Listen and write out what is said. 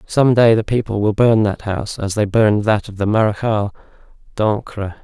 Someday the people will burn that house as they burned that of the Marechal d'Ancre.